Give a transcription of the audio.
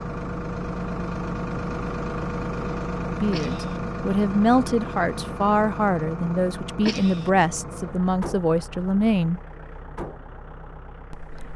Beards would have melted hearts far harder than those which beat in the breasts of the monks of Oyster-le-Main.